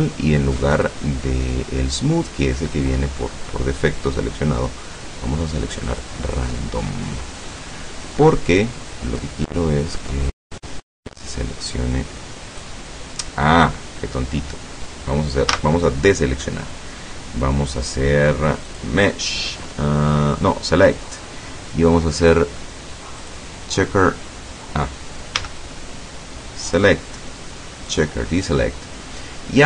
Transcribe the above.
y en lugar del smooth, que es el que viene por defecto seleccionado, vamos a seleccionar random, porque lo que quiero es que se seleccione. Qué tontito. Vamos a deseleccionar. Vamos a hacer mesh, select, y vamos a hacer checker, select, checker, deselect, y